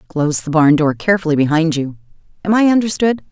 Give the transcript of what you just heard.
Close the barn door carefully behind you. Am I understood?